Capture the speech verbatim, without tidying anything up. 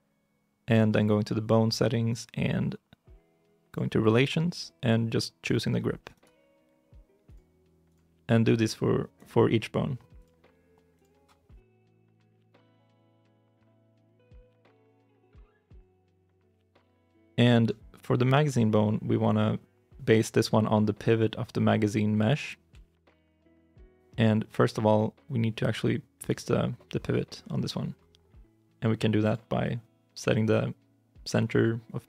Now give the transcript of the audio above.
and then going to the bone settings and going to relations and just choosing the grip. And do this for, for each bone. And for the magazine bone, we want to base this one on the pivot of the magazine mesh. And first of all, we need to actually fix the, the pivot on this one. And we can do that by setting the center of